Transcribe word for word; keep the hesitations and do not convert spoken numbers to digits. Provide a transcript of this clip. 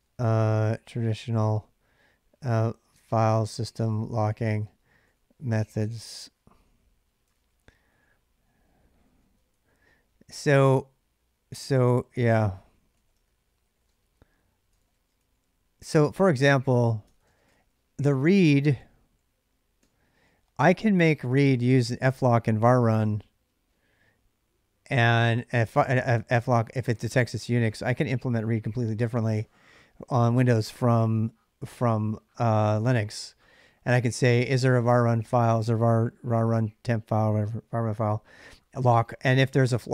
uh, traditional uh, file system locking methods. So, so yeah. So for example, the read, I can make read use flock and varrun, and if flock, if it detects it's Unix, I can implement read completely differently on Windows from from uh, Linux, and I can say, is there a varrun file, is there a var, varrun temp file, whatever varrun file, lock, and if there's a